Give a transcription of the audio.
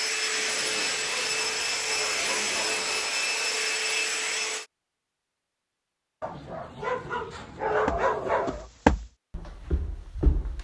(no speech)